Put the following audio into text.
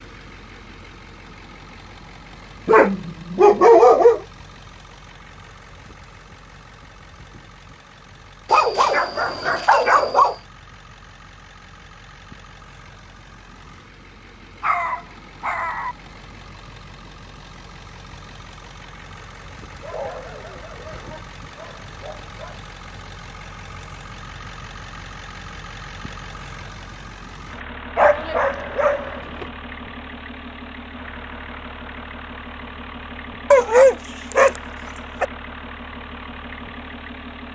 (no speech)